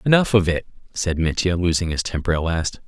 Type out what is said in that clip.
"Enough of it," said Mitya, losing his temper at last.